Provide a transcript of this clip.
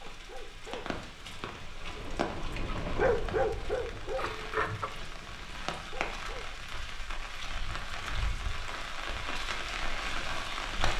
(no speech)